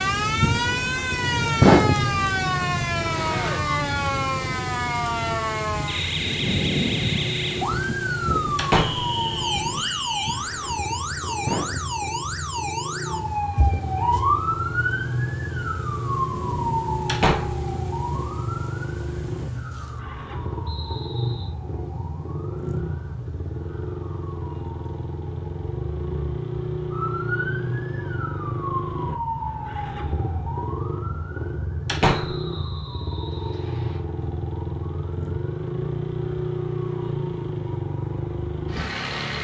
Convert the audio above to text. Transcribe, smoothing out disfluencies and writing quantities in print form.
(no speech)